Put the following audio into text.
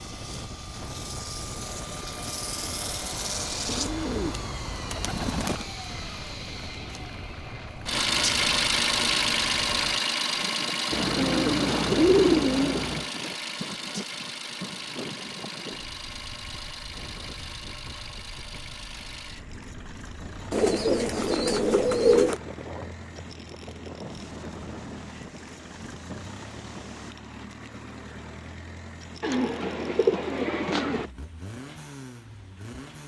(no speech)